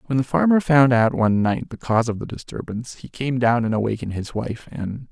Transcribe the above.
When the farmer found out one night the cause of the disturbance, he came down and awakened his wife, and